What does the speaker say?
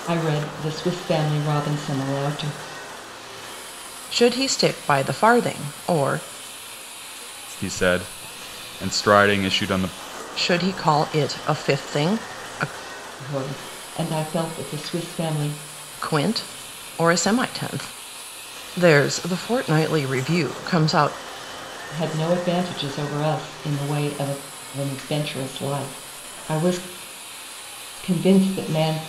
I read The Swiss Family Robinson aloud to her. Should he stick by the farthing, or... he said, and striding issued on the... should he call it a fifth thing? And I felt that the Swiss Family... quint, or a semi-tenth. There's the Fortnightly Review comes out... had no advantages over us in the way of an adventurous life. I was convinced that man